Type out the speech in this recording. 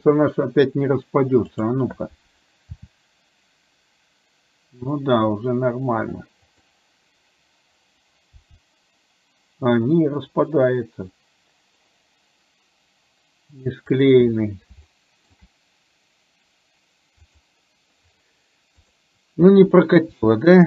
наш опять не распадется. А ну-ка. Ну да, уже нормально. А, не распадается. Не склеенный. Ну не прокатило, да?